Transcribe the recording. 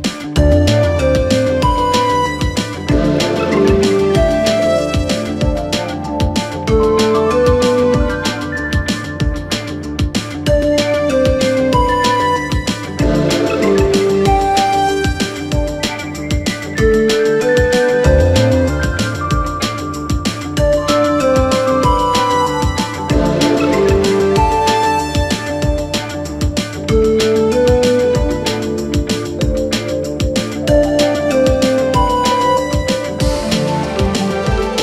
(no speech)